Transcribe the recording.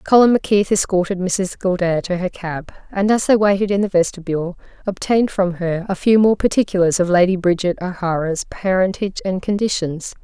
Colin McKeith escorted Mrs. Gildea to her cab, and as they waited in the vestibule, obtained from her a few more particulars of Lady Bridget O'Hara's parentage and conditions.